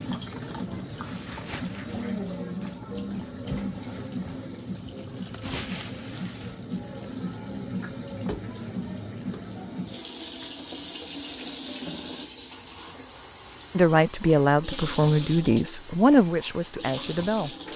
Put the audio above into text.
The right to be allowed to perform her duties, one of which was to answer the bell.